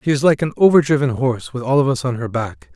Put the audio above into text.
He is like an overdriven horse with all of us on her back.